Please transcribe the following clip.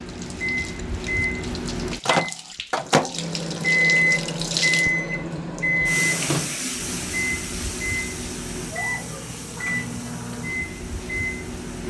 (no speech)